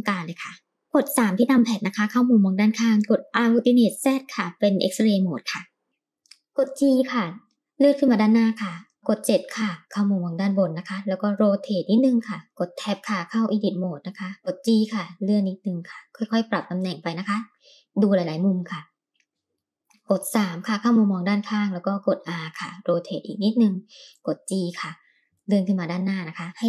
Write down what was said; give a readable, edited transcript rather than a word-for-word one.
การเลยค่ะกด3ที่นำแพดนะคะเข้ามุมมองด้านข้างกด Alternate Z ค่ะเป็น X-ray Mode ค่ะกด G ค่ะเลื่อนขึ้นมาด้านหน้าค่ะกด7ค่ะเข้ามุมมองด้านบนนะคะแล้วก็ Rotate นิดนึงค่ะกด Tab ค่ะเข้า Edit Mode นะคะกด G ค่ะเลื่อนนิดนึงค่ะค่อยๆปรับตำแหน่งไปนะคะดูหลายๆมุมค่ะกด3ค่ะเข้ามุมมองด้านข้างแล้วก็กด R ค่ะ Rotate อีกนิดนึงกด G ค่ะเลื่อนขึ้นมาด้านหน้านะคะให้